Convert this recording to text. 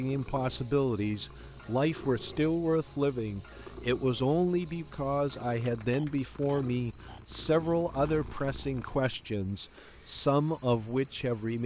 impossibilities, life were still worth living, it was only because I had then before me several other pressing questions, some of which have remained